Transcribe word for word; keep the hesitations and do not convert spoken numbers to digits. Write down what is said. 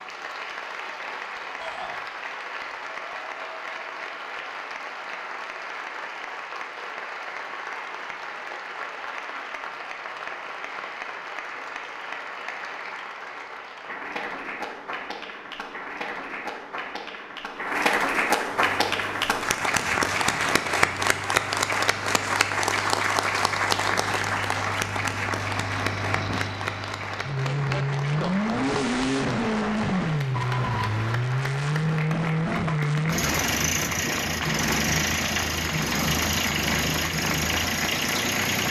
(no speech)